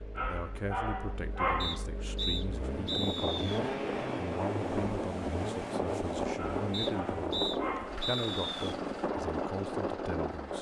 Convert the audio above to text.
They are carefully protected against the extremes of heat and cold, and while the prima donna suffers a shower of mid-interval, the piano doctor is in constant attendance.